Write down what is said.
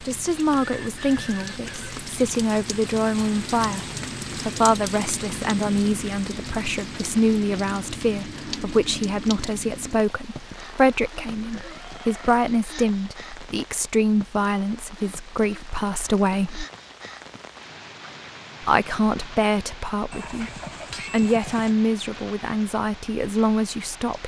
Just as Margaret was thinking all this, sitting over the drawing-room fire, her father restless and uneasy under the pressure of this newly aroused fear, of which he had not as yet spoken, Frederick came in. His brightness dimmed, the extreme violence of his grief passed away. "I can't bear to part with you, and yet I am miserable with anxiety as long as you stop